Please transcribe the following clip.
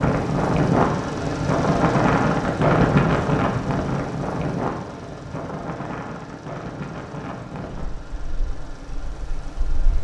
(no speech)